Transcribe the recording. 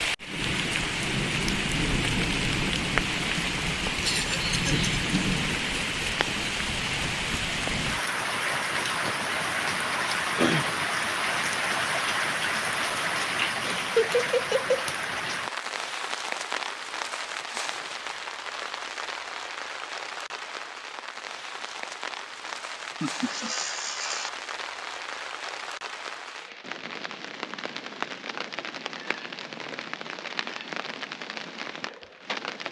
(no speech)